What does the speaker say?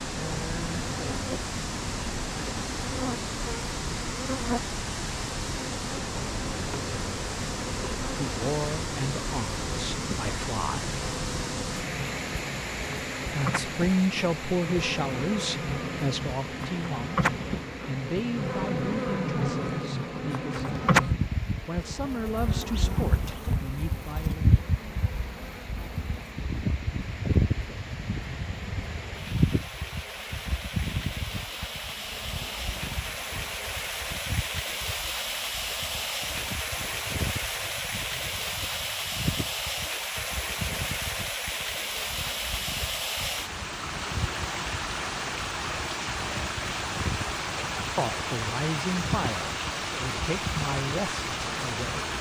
War and arms I fly. And spring shall pour his showers, as oft he wont, and bathe thy broken tresses in his light, while summer loves to sport beneath thy wing. Thought the rising fire would take my rest away.